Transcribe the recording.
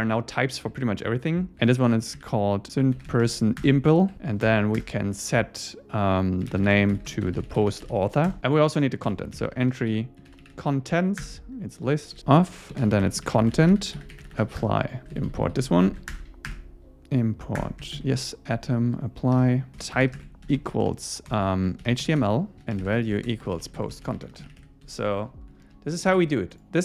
are now types for pretty much everything. And this one is called SynPersonImpl. And then we can set the name to the post author. And we also need the content. So entry contents, it's list of, and then it's content, apply, import this one, import, yes, atom, apply, type equals HTML and value equals post content. So this is how we do it.